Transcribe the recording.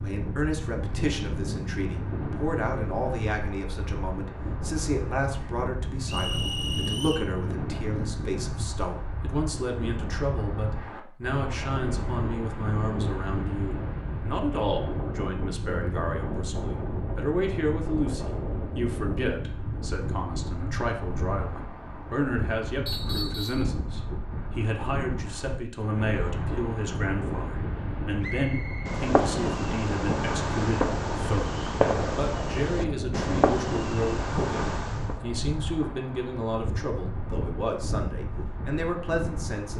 by an earnest repetition of this entreaty, poured out in all the agony of such a moment, Sissy at last brought her to be silent, and to look at her with a tearless face of stone. It once led me into trouble, but now it shines upon me with my arms around you. Not at all, rejoined Miss Berengario briskly. Better wait here with Lucy. You forget, said Coniston, a trifle dryly. Bernard has yet to prove his innocence. He had hired Giuseppe Tolomeo to kill his grandfather, and then came to see if the deed had been executed thoroughly. But Jerry is a tree which will grow crooked. He seems to have been giving a lot of trouble, though it was Sunday, and there were pleasant scents